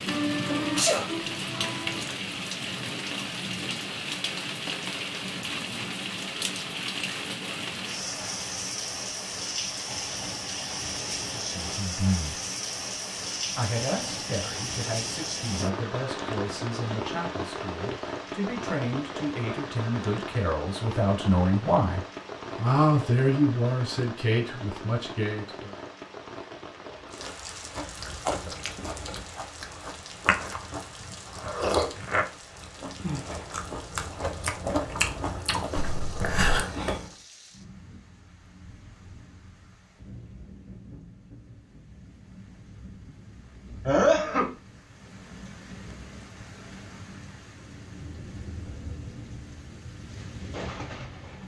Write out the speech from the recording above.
I had asked Barry to have 16 of the best voices in the chapel school to be trained to 8 or 10 good carols without knowing why. "Ah, there you are," said Kate with much gaiety.